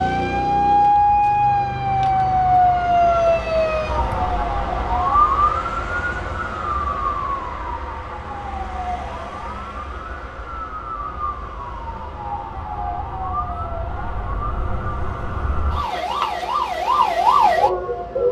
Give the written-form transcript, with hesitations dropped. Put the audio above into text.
(no speech)